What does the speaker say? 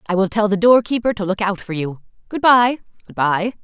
I will tell the doorkeeper to look out for you. Goodbye. Goodbye.